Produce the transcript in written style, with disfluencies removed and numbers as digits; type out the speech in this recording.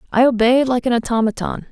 I obeyed like an automaton.